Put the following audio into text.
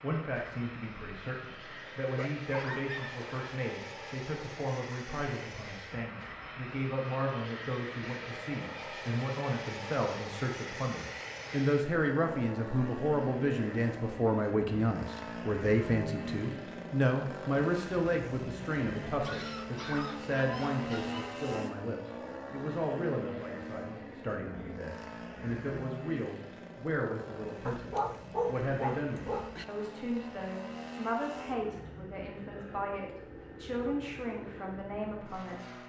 One fact seems to be pretty certain, that when these depredations were first made, they took the form of reprisals upon the Spaniards. They gave up marveling at those who went to sea, and went on it themselves in search of plunder. And those hairy ruffians of whom a horrible vision danced before my waking eyes, were they fancied too? No, my wrist still ached with the strain of a tussle. The quaint, sad wine taste was still on my lips. It was all real enough, I decided, starting up in bed. And if it was real, where was the little princess? What had they done with her? There was tombstone. Mothers haste with their infants by it. Children shrink from the name upon it.